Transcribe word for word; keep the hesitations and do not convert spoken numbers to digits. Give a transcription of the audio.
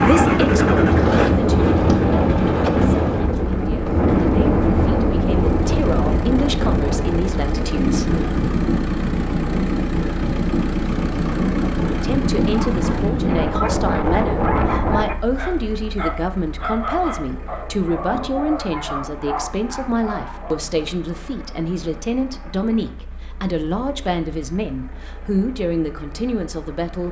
This export of the tulip settled into India, and the name of the feat became the terror of English commerce in these latitudes. Attempt to enter this port in a hostile manner, my oath and duty to the government compels me to rebut your intentions at the expense of my life. Was stationed Lafitte and his lieutenant Dominique, and a large band of his men, who, during the continuance of the battle,